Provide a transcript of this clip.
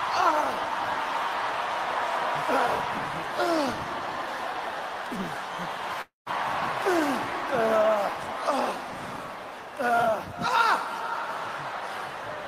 (no speech)